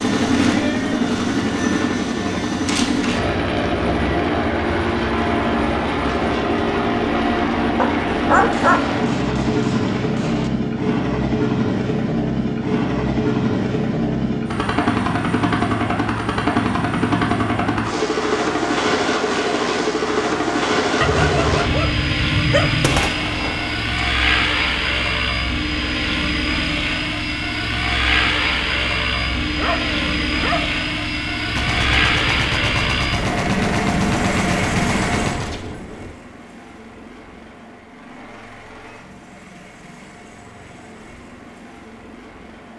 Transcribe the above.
(no speech)